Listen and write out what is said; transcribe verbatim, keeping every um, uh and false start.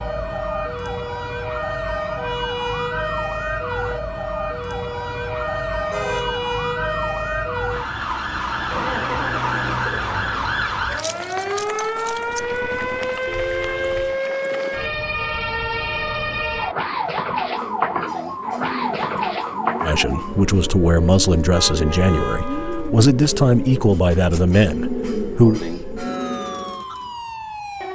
Which was to wear muslin dresses in January, was at this time equal by that of the men, who